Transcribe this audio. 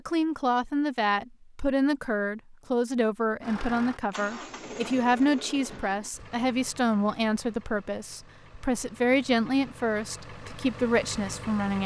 Clean cloth in the vat, put in the curd, close it over, and put on the cover. If you have no cheese press, a heavy stone will answer the purpose. Press it very gently at first to keep the richness from running out.